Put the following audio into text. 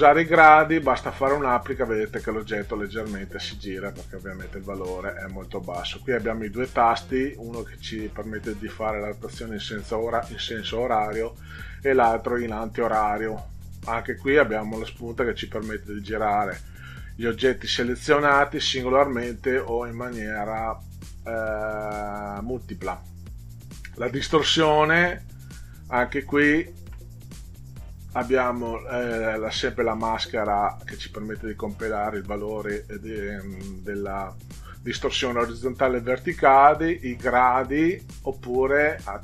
usare i gradi, basta fare un'applica, vedete che l'oggetto leggermente si gira perché ovviamente il valore è molto basso. Qui abbiamo i due tasti, uno che ci permette di fare la rotazione in senso orario e l'altro in antiorario. Anche qui abbiamo la spunta che ci permette di girare gli oggetti selezionati singolarmente o in maniera multipla. La distorsione, anche qui abbiamo sempre la maschera che ci permette di compilare il valore della distorsione orizzontale e verticale, i gradi, oppure